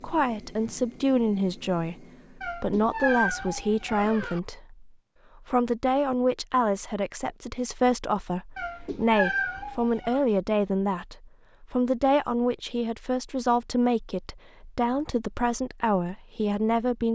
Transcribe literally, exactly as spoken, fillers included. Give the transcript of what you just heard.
quiet and subdued in his joy, but not the less was he triumphant. From the day on which Alice had accepted his first offer, nay, from an earlier day than that, from the day on which he had first resolved to make it, down to the present hour, he had never been